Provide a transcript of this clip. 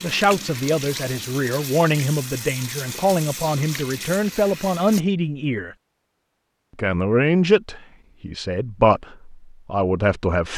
The shouts of the others at his rear, warning him of the danger and calling upon him to return, fell upon unheeding ear. "Can arrange it," he said, "but I would have to have